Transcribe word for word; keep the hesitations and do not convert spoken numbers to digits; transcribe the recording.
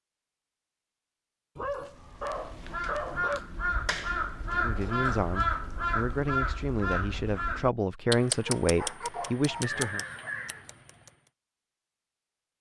Vivian's arm, and regretting extremely that he should have trouble of carrying such a weight, he wished Mister Holmes